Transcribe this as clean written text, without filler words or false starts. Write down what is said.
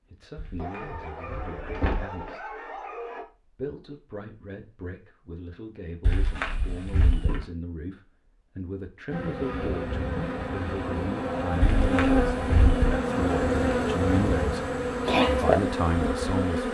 It's a feeling to be house. Built of bright red brick with little gables and formal windows in the roof, and with a trim little porch by the time the song was